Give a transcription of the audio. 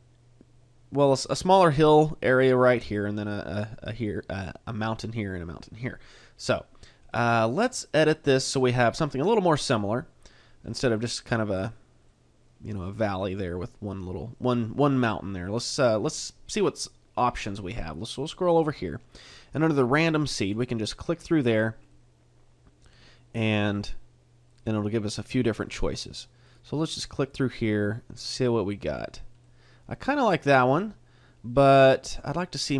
well, a smaller hill area right here, and then a mountain here and a mountain here. So let's edit this so we have something a little more similar instead of just kind of a valley there with one mountain there. Let's see what options we have. We'll scroll over here, and under the random seed, we can just click through there, and it'll give us a few different choices. So let's just click through here and see what we got. I kind of like that one, but I'd like to see